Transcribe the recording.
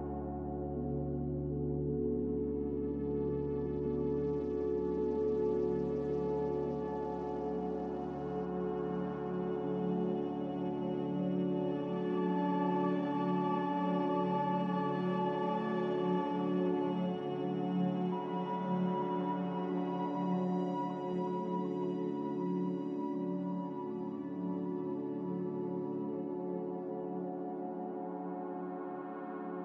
(no speech)